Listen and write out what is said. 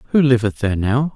Who liveth there now?